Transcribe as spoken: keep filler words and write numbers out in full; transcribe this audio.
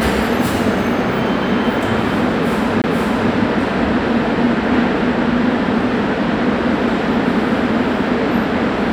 (no speech)